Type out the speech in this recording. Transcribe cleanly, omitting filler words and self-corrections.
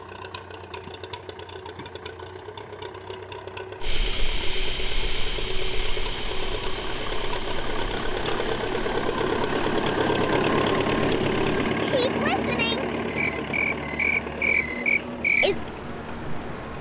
(no speech)